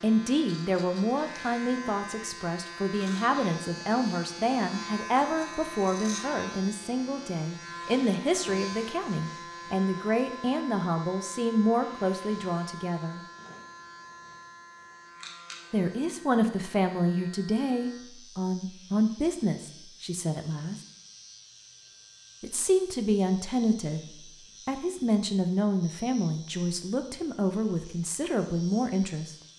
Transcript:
Indeed, there were more kindly thoughts expressed for the inhabitants of Elmhurst than had ever before been heard in a single day in the history of the county, and the great and the humble seemed more closely drawn together. "There is one of the family here today, on business," she said at last. It seemed to be untenanted. At his mention of knowing the family, Joyce looked him over with considerably more interest.